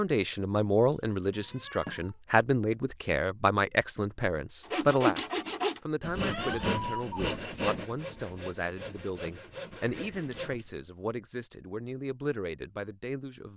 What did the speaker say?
foundation of my moral and religious instruction had been laid with care by my excellent parents, but alas, from the time I quitted the maternal roof, not one stone was added to the building, and even the traces of what existed were nearly obliterated by the deluge of